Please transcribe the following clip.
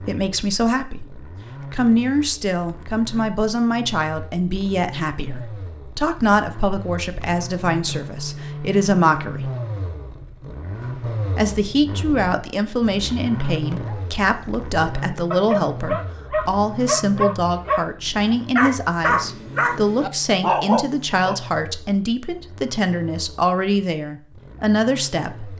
It makes me so happy. Come nearer still, come to my bosom, my child, and be yet happier. Talk not of public worship as divine service. It is a mockery. As the heat drew out the inflammation and pain, Cap looked up at the little helper, all his simple dog heart shining in his eyes. The look sank into the child's heart and deepened the tenderness already there. Another step,